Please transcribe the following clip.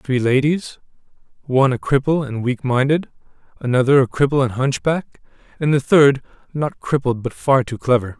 3 ladies, one a cripple and weak-minded, another a cripple and hunchback, and the third not crippled but far too clever.